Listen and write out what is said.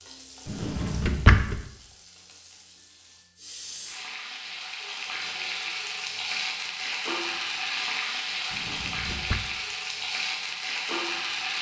(no speech)